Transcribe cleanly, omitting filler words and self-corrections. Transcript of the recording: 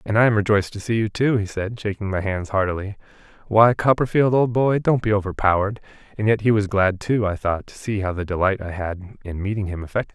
"And I am rejoiced to see you too," he said, shaking my hands heartily. "Why, Copperfield, old boy, don't be overpowered." And yet he was glad too, I thought, to see how the delight I had in meeting him affected